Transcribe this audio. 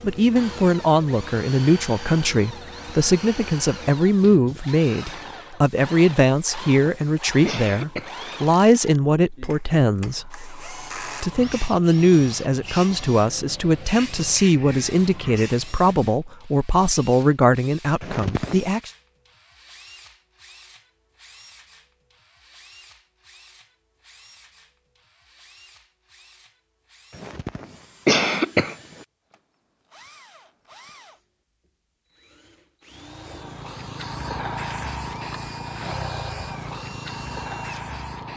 But even for an onlooker in a neutral country, the significance of every move made, of every advance here and retreat there, lies in what it portends. To think upon the news as it comes to us is to attempt to see what is indicated as probable or possible regarding an outcome. The action